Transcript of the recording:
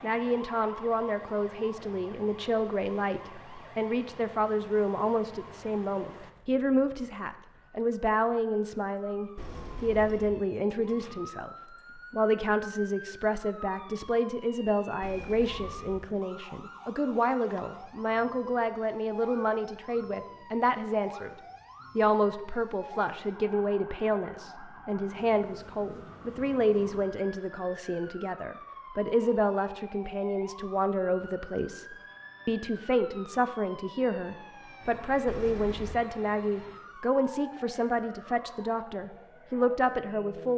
Maggie and Tom threw on their clothes hastily in the chill gray light and reached their father's room almost at the same moment. He had removed his hat and was bowing and smiling. He had evidently introduced himself, while the Countess's expressive back displayed to Isabel's eye a gracious inclination. "A good while ago, my Uncle Glegg lent me a little money to trade with, and that has answered." The almost purple flush had given way to paleness, and his hand was cold. The three ladies went into the Colosseum together, but Isabel left her companions to wander over the place, be too faint and suffering to hear her. But presently, when she said to Maggie, "Go and seek for somebody to fetch the doctor," he looked up at her with full